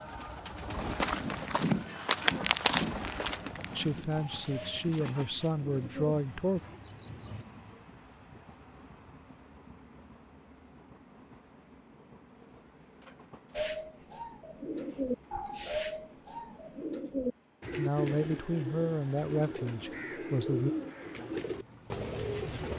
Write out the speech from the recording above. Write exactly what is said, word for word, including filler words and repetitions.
She fancied she and her son were drawing toward her. Now lay between her and that refuge was the